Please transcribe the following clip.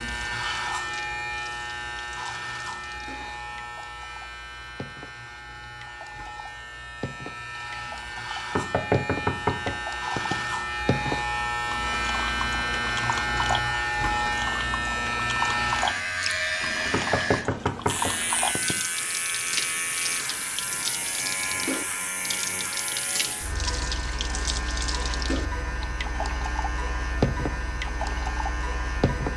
(no speech)